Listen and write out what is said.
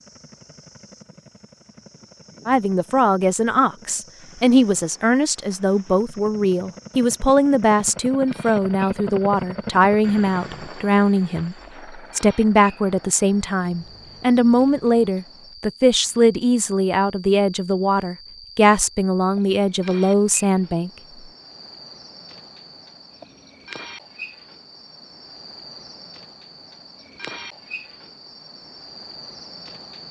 driving the frog as an ox, and he was as earnest as though both were real. He was pulling the bass to and fro now through the water, tiring him out, drowning him, stepping backward at the same time, and a moment later, the fish slid easily out of the edge of the water, gasping along the edge of a low sandbank.